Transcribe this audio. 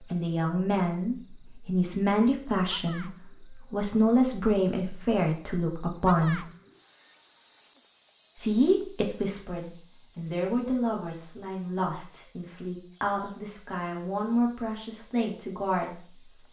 And the young man, in his manly fashion, was no less brave and fair to look upon. "See," it whispered, and there were the lovers lying lost in sleep. Out of the sky one more precious thing to guard.